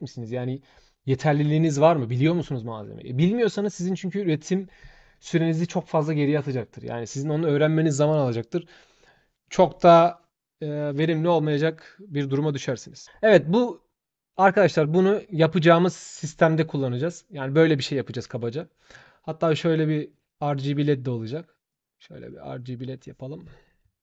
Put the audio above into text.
misiniz? Yani yeterliliğiniz var mı? Biliyor musunuz malzemeyi? Bilmiyorsanız sizin çünkü üretim sürenizi çok fazla geriye atacaktır. Yani sizin onu öğrenmeniz zaman alacaktır. Çok da verimli olmayacak bir duruma düşersiniz. Evet, bu arkadaşlar bunu yapacağımız sistemde kullanacağız. Yani böyle bir şey yapacağız kabaca. Hatta şöyle bir RGB LED de olacak. Şöyle bir RGB LED yapalım.